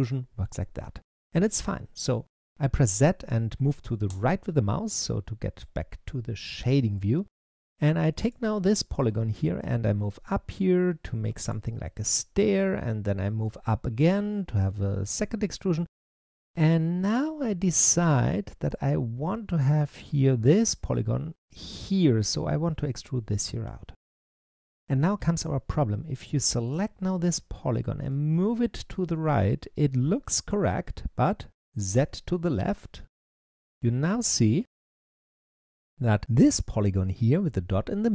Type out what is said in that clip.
Fusion works like that. And it's fine. So I press Z and move to the right with the mouse, so to get back to the shading view. And I take now this polygon here and I move up here to make something like a stair, and then I move up again to have a second extrusion. And now I decide that I want to have here this polygon here, so I want to extrude this here out. And now comes our problem. If you select now this polygon and move it to the right, it looks correct, but Z to the left, you now see that this polygon here with the dot in the